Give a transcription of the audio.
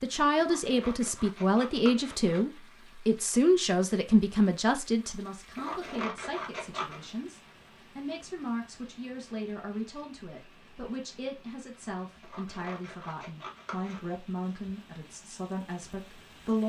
The child is able to speak well at the age of 2. It soon shows that it can become adjusted to the most complicated psychic situations and makes remarks which years later are retold to it, but which it has itself entirely forgotten. Pine Grip Mountain at its southern aspect, the